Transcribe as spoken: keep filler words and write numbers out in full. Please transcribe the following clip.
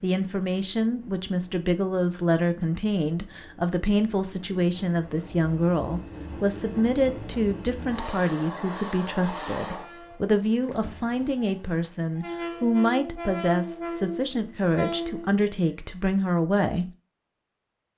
The information which Mister Bigelow's letter contained of the painful situation of this young girl was submitted to different parties who could be trusted, with a view of finding a person who might possess sufficient courage to undertake to bring her away.